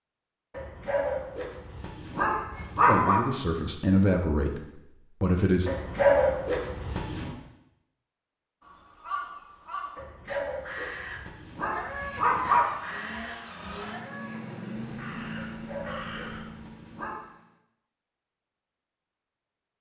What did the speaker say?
Along the surface and evaporate. But if it is